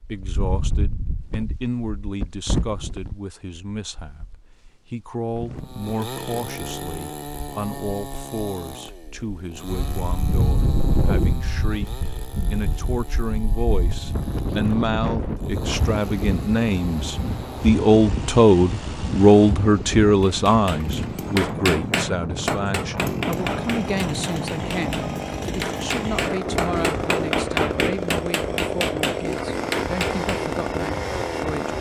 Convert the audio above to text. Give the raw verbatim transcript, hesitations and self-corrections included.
Exhausted and inwardly disgusted with his mishap, he crawled more cautiously on all fours to his wigwam door, having shrieked in a torturing voice and mouthed extravagant names. The old toad rolled her tearless eyes with great satisfaction. I will come again as soon as I can. It should not be tomorrow or next day, or even a week before my kids. Don't think I've forgotten that.